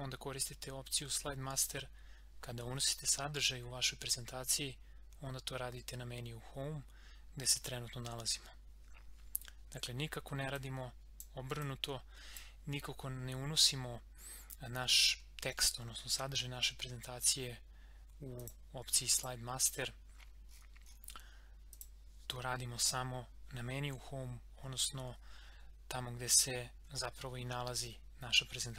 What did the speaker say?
Onda koristite opciju Slide Master. Kada unosite sadržaj u vašoj prezentaciji, onda to radite na meniju Home, gde se trenutno nalazimo. Dakle, nikako ne radimo obrnuto, nikako ne unosimo naš tekst, odnosno sadržaj naše prezentacije u opciji Slide Master. To radimo samo na meniju Home, odnosno tamo gde se zapravo i nalazi naša prezentacija.